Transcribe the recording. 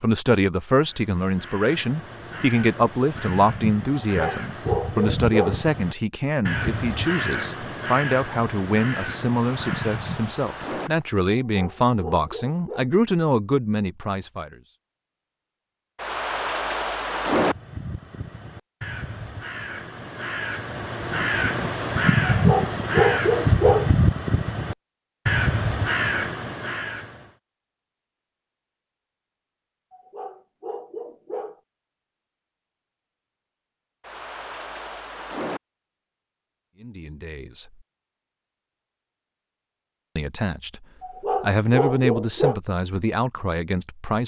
From the study of the first, he can learn inspiration. He can get uplift and lofty enthusiasm. From the study of the second, he can, if he chooses, find out how to win a similar success himself. Naturally, being fond of boxing, I grew to know a good many prize fighters. Indian days. Attached. I have never been able to sympathize with the outcry against prize